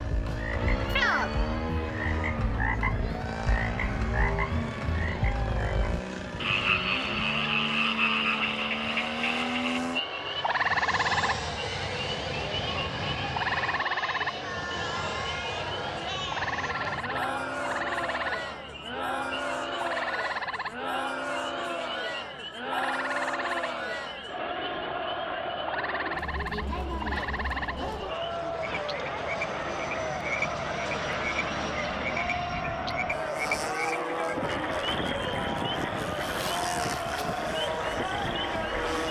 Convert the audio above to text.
(no speech)